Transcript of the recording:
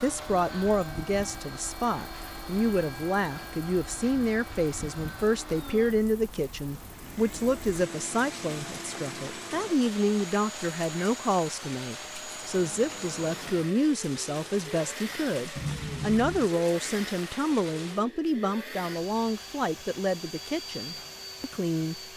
This brought more of the guests to the spot, and you would have laughed could you have seen their faces when first they peered into the kitchen, which looked as if a cyclone had struck it. That evening the doctor had no calls to make, so Zip was left to amuse himself as best he could. Another roll sent him tumbling bumpity-bump down the long flight that led to the kitchen. Clean,